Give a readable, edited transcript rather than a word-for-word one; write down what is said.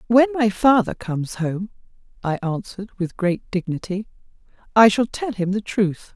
"When my father comes home," I answered with great dignity, "I shall tell him the truth."